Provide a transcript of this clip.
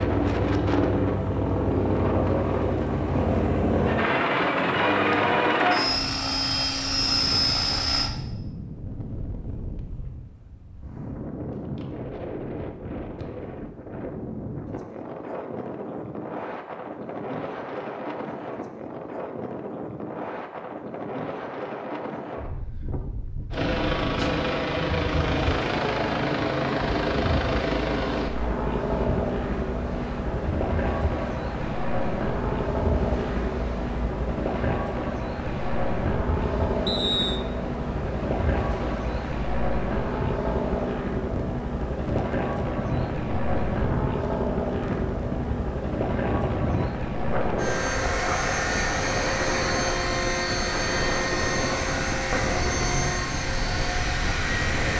(no speech)